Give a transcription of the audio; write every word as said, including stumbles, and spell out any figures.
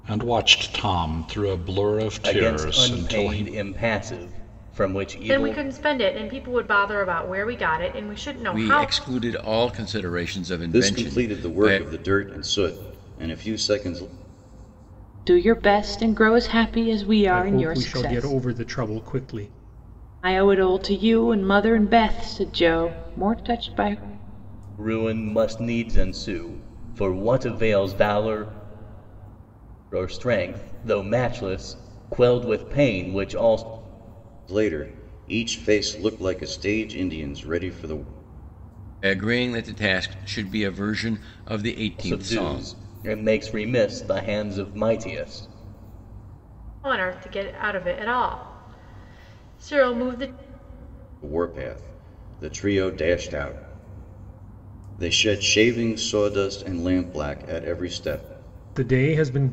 and watched Tom through a blur of tears against until he impassive, from which evil... Then we couldn't spend it, and people would bother about where we got it, and we shouldn't know we how... We excluded all considerations of invention. This completed the work but... of the dirt and soot, and a few seconds... Do your best and grow as happy as we are I in your we success. I hope we shall get over the trouble quickly. I owe it all to you and Mother and Beth, said Joe, more touched by... Ruin must needs ensue, for what avails valor or strength, though matchless, quelled with pain which all... Later, each face looked like a stage Indian's ready for the... Agreeing that the task should be a version of the eighteenth Psalm. And makes remiss the hands of mightiest. On earth to get out of it at all. Cyril moved the... the warpath. The trio dashed out. They shed shavings, sawdust, and lampblack at every step. The day has been